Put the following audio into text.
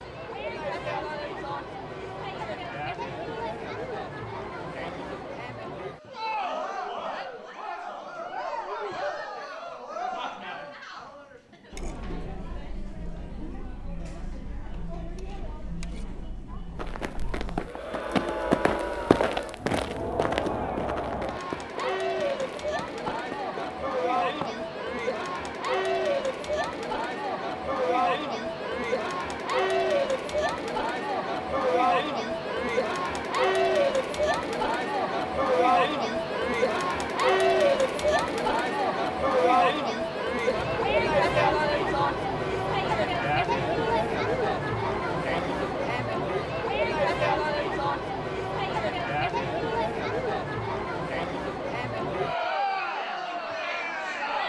(no speech)